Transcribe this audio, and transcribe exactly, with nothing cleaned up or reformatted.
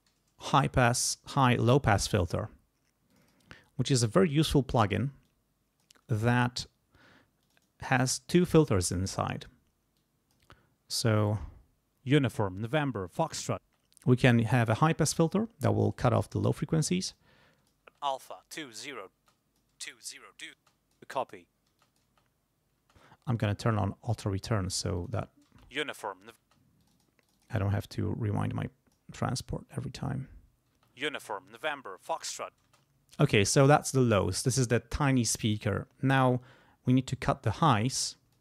high pass, high low pass filter, which is a very useful plugin that has two filters inside. So uniform, November, Foxtrot. We can have a high pass filter that will cut off the low frequencies. Alpha two zero two zero two. Copy. I'm going to turn on auto return so that uniform. I don't have to rewind my transport every time. Uniform, November, Foxtrot. Okay, so that's the lows. This is the tiny speaker. Now we need to cut the highs.